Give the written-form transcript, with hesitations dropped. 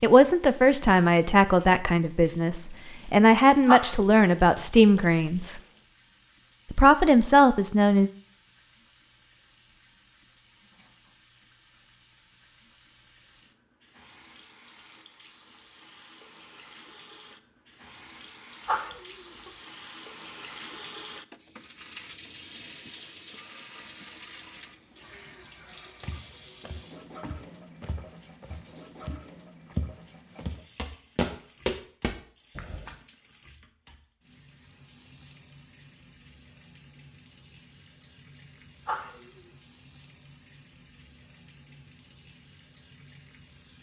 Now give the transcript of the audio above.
It wasn't the first time I had tackled that kind of business, and I hadn't much to learn about steam cranes. The prophet himself is known as